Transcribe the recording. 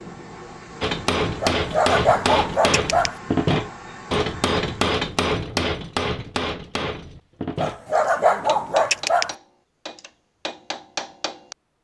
(no speech)